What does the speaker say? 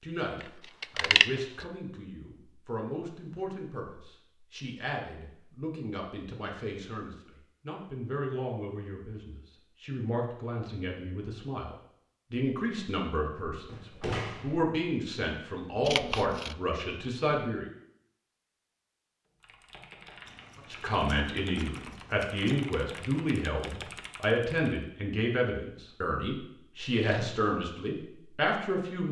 Tonight, I risk coming to you for a most important purpose, she added, looking up into my face earnestly. Not been very long over your business, she remarked, glancing at me with a smile. The increased number of persons who were being sent from all parts of Russia to Siberia. Comment in English. At the inquest duly held, I attended and gave evidence. Ernie, she asked earnestly. After a few